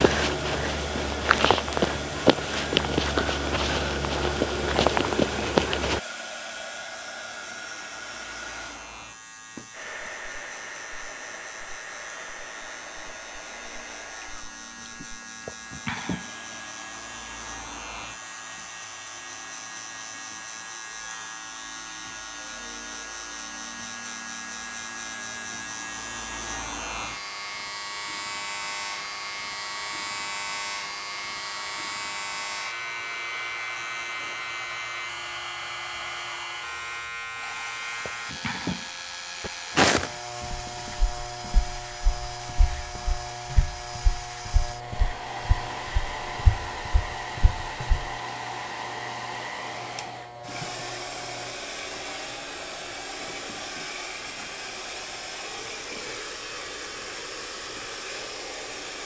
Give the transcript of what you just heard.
(no speech)